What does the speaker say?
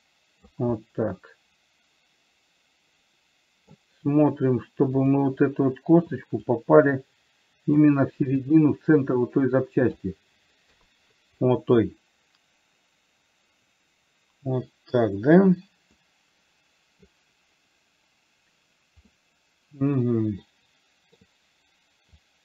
Вот так. Смотрим, чтобы мы вот эту вот косточку попали именно в середину, в центр вот той запчасти. Вот той. Вот так, да? Угу.